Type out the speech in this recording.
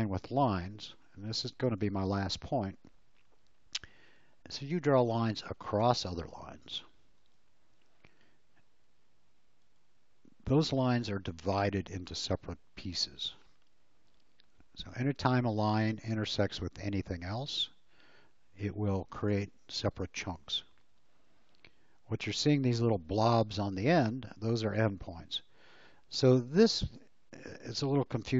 with lines, and this is going to be my last point. So you draw lines across other lines. Those lines are divided into separate pieces. So anytime a line intersects with anything else, it will create separate chunks. What you're seeing, these little blobs on the end, those are endpoints. So this is a little confusing.